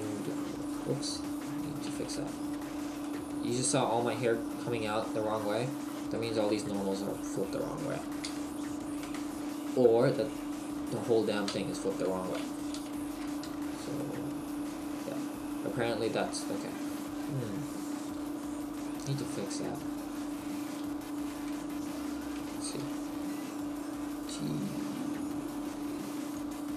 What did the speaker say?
Oops, I need to fix that. You just saw all my hair coming out the wrong way. That means all these normals are flipped the wrong way. Or the whole damn thing is flipped the wrong way. So, yeah. Apparently that's okay. Need to fix that. Let's see.